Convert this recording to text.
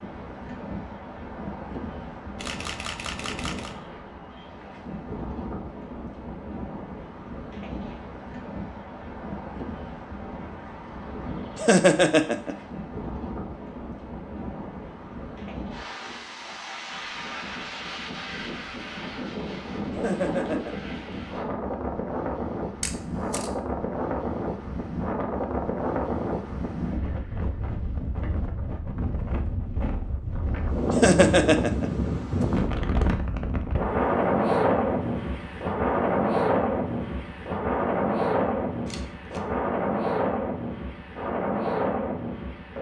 (no speech)